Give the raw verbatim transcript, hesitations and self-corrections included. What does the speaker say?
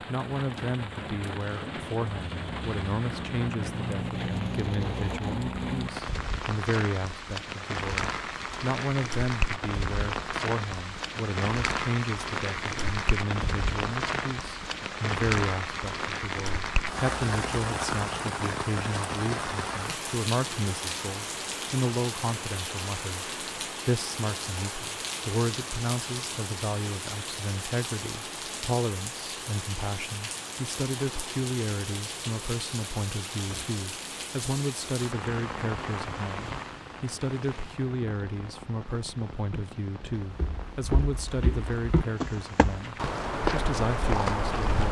not one of them could be aware beforehand what enormous changes the death of any given individual may produce in the very aspect of the world. Not one of them could be aware beforehand what enormous changes the death of any given individual may produce in the very aspect of the world. Captain Mitchell had snatched at the occasional leave to remark to Missus Gold in a low, confidential mutter, "This marks an equal," the word that pronounces of the value of acts of integrity, tolerance, and compassion. He studied their peculiarities from a personal point of view too, as one would study the varied characters of men. He studied their peculiarities from a personal point of view too, as one would study the varied characters of men, just as I feel almost